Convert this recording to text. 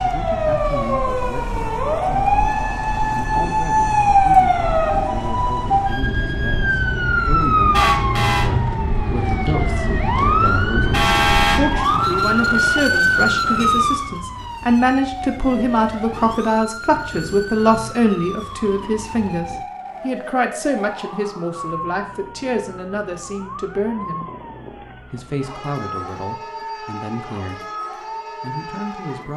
Fortunately, one of his servants rushed to his assistance and managed to pull him out of the crocodile's clutches with the loss only of 2 of his fingers. He had cried so much in his morsel of life that tears in another seemed to burn him. His face clouded a little, and then cleared, and he turned to his brother.